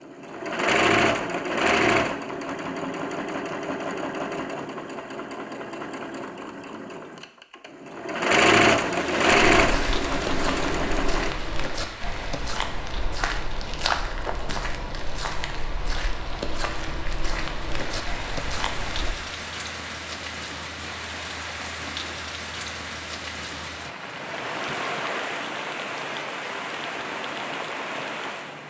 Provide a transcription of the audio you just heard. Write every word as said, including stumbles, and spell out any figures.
(no speech)